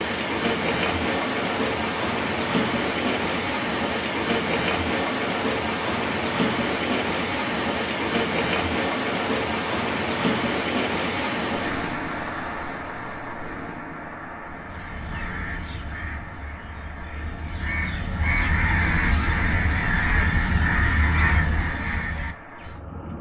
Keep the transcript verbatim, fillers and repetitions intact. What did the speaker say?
(no speech)